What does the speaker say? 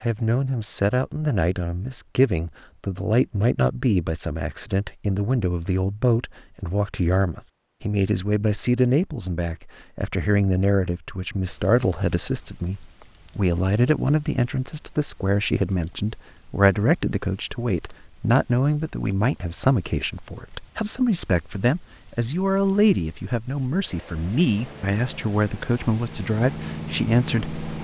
I have known him set out in the night on a misgiving that the light might not be, by some accident, in the window of the old boat, and walk to Yarmouth. He made his way by sea to Naples and back, after hearing the narrative to which Miss Dartle had assisted me. We alighted at one of the entrances to the square she had mentioned, where I directed the coach to wait, not knowing but that we might have some occasion for it. Have some respect for them, as you are a lady if you have no mercy for me. I asked her where the coachman was to drive. She answered,